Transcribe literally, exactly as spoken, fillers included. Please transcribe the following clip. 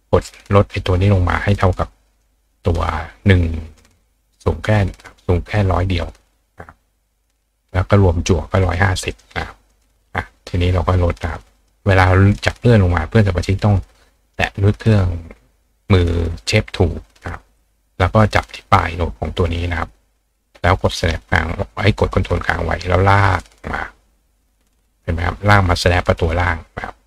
กดลดไอตัวนี้ลงมาให้เท่ากับตัวหนึ่งสูงแค่สูงแค่ร้อยเดียวนะครับแล้วก็รวมจั่วก็ร้อยห้าสิบนะครับอ่ะทีนี้เราก็ลดนะครับเวลาจับเลื่อนลงมาเพื่อนสมาชิกต้องแตะด้วยเครื่องมือเชฟทูนะครับแล้วก็จับที่ปลายโหนดของตัวนี้นะครับแล้วกด snap ค้างให้กดคอนโทรลค้างไว้แล้วลากมาเห็นไหมครับลากมา snap ประตูล่างนะครับ